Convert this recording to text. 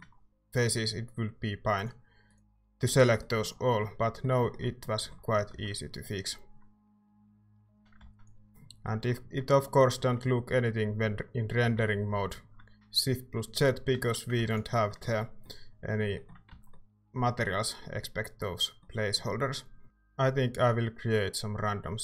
faces, it would be fine to select those all, but no, it was quite easy to fix. And it of course don't look anything when in rendering mode. Shift+Z, because we don't have there any materials, expect those placeholders. I think I will create some random